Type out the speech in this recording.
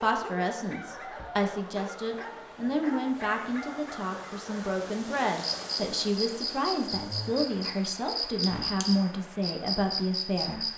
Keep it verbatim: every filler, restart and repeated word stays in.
phosphorescence," I suggested, and then went back into the talk for some broken thread. But she was surprised that Sylvia herself did not have more to say about the affair.